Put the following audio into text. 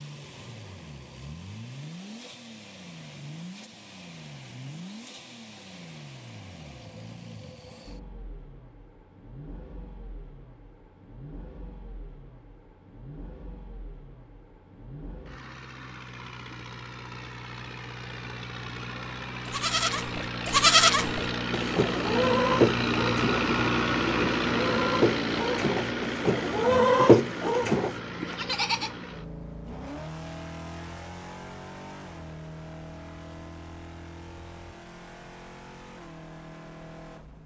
(no speech)